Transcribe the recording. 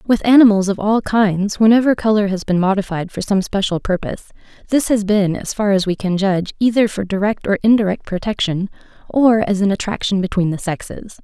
With animals of all kinds, whenever color has been modified for some special purpose, this has been, as far as we can judge, either for direct or indirect protection, or as an attraction between the sexes.